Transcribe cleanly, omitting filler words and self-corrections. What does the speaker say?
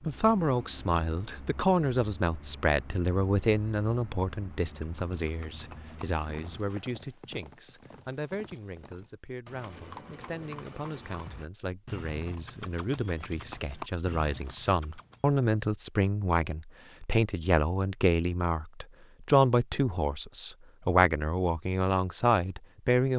When Farmer Oak smiled, the corners of his mouth spread till they were within an unimportant distance of his ears. His eyes were reduced to chinks, and diverging wrinkles appeared round them, extending upon his countenance like the rays in a rudimentary sketch of the rising sun. Ornamental spring wagon, painted yellow and gaily marked, drawn by 2 horses, a wagoner walking alongside, bearing a